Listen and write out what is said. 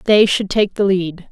They should take the lead.